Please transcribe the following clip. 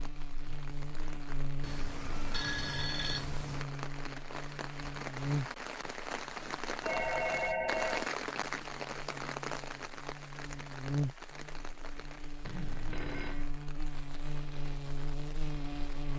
(no speech)